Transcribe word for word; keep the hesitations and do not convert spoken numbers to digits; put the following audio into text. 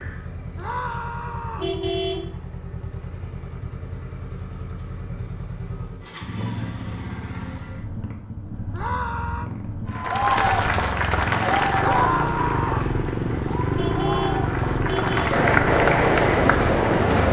(no speech)